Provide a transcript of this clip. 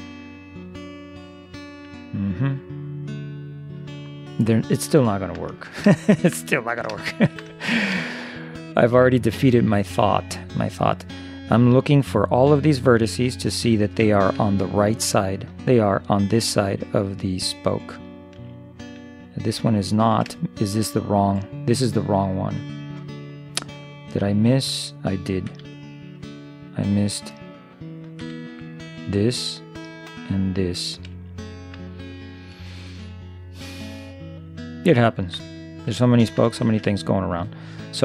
It's still not going to work. It's still not going to work. I've already defeated my thought. I'm looking for all of these vertices to see that they are on the right side. They are on this side of the spoke. This one is not. Is this the wrong? This is the wrong one. Did I miss? I did. I missed this and this. It happens. There's so many spokes, so many things going around.